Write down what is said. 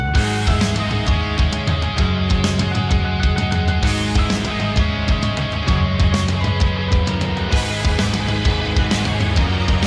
(no speech)